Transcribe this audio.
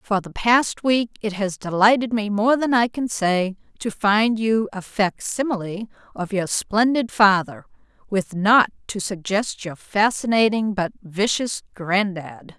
For the past week, it has delighted me more than I can say to find you a facsimile of your splendid father, with naught to suggest your fascinating but vicious granddad.